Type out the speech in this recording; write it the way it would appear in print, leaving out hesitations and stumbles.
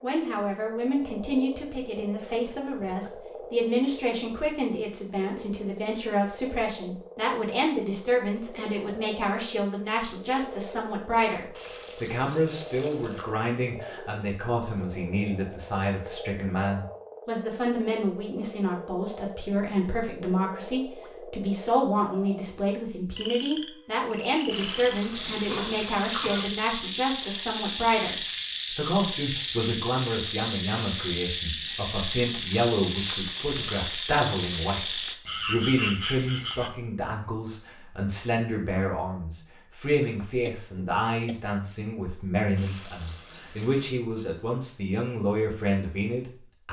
When, however, women continued to picket in the face of arrest, the administration quickened its advance into the venture of suppression. That would end the disturbance, and it would make our shield of national justice somewhat brighter. The cameras still were grinding, and they caught him as he kneeled at the side of the stricken man. Was the fundamental weakness in our boast of pure and perfect democracy to be so wantonly displayed with impunity? That would end the disturbance, and it would make our shield of national justice somewhat brighter. Her costume was a glamorous yama-yama creation of a faint yellow which would photograph dazzling white, revealing trim stockinged ankles and slender bare arms, framing face and eyes dancing with merriment, and in which he was at once the young lawyer friend of Enid